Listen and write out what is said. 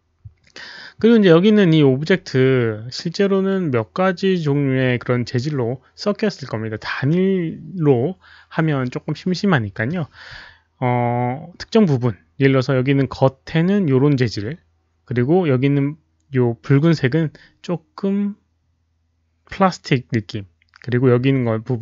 그리고 이제 여기 있는 이 오브젝트 실제로는 몇 가지 종류의 그런 재질로 섞였을 겁니다. 단일로 하면 조금 심심하니까요. 특정 부분, 예를 들어서 여기 있는 겉에는 요런 재질, 그리고 여기 있는 요 붉은색은 조금 플라스틱 느낌, 그리고 여기 있는 부분